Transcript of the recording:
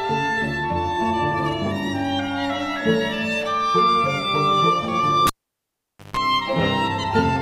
(no speech)